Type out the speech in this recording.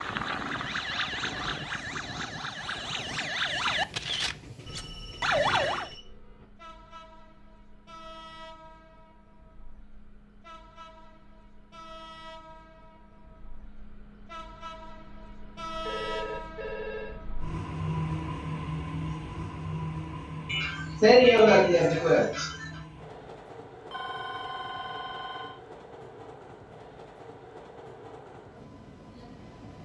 Serio latihan cepet.